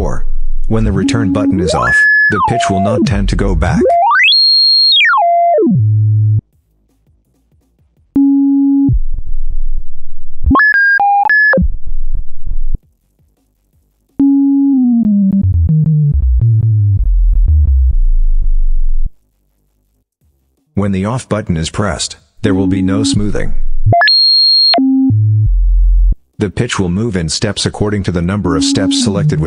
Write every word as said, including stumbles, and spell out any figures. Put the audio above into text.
Or, when the return button is off, the pitch will not tend to go back. When the off button is pressed, there will be no smoothing. The pitch will move in steps according to the number of steps selected